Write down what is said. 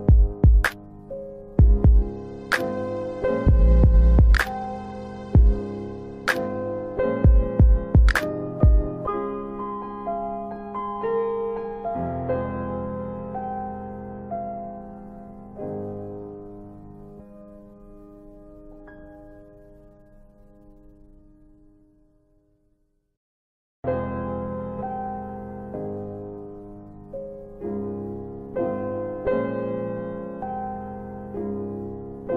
(no speech)